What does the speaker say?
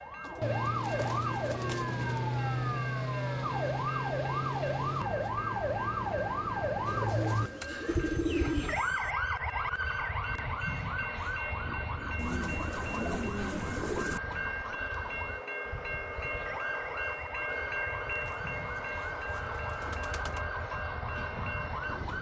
(no speech)